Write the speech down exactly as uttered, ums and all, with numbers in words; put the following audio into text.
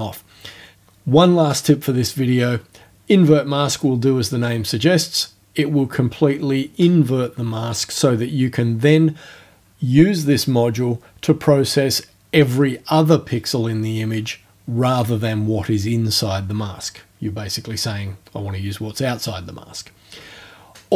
off. One last tip for this video, invert mask will do as the name suggests. It will completely invert the mask so that you can then use this module to process every other pixel in the image rather than what is inside the mask. You're basically saying, I want to use what's outside the mask.